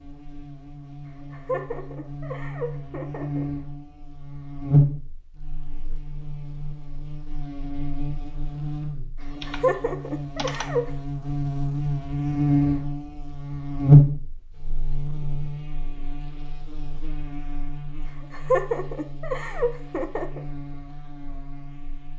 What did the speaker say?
(no speech)